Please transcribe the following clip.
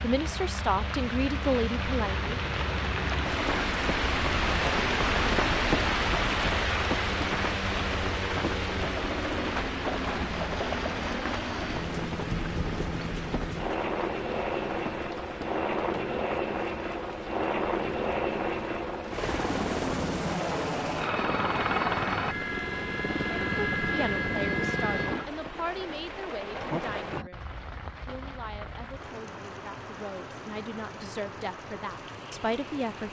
The minister stopped and greeted the lady politely. Piano player was started, and the party made their way to the dining room. The only lie I've ever told you is about the rose, and I do not deserve death for that. In spite of the efforts